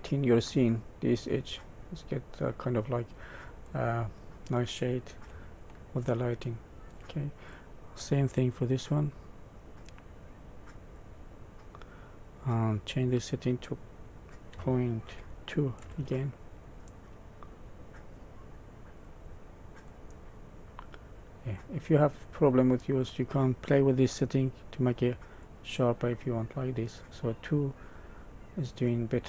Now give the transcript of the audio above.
you're seeing this edge. Let's get kind of like nice shade with the lighting. Okay, same thing for this one. Change the setting to 0.2 again. Yeah, if you have problem with yours, you can play with this setting to make it sharper if you want, like this. So 2 is doing better.